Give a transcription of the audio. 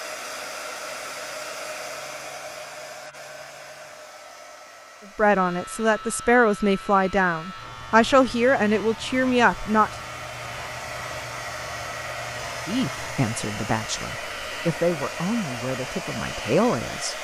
bread on it, so that the sparrows may fly down. I shall hear, and it will cheer me up, not... Beef, answered the bachelor, if they were only where the tip of my tail is.